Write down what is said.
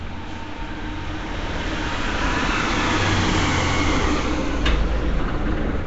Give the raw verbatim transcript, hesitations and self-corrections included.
(no speech)